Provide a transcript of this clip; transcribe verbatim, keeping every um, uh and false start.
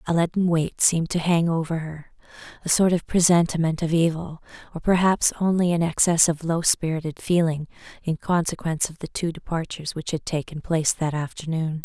A leaden weight seemed to hang over her, a sort of presentiment of evil, or perhaps only an excess of low-spirited feeling in consequence of the two departures which had taken place that afternoon.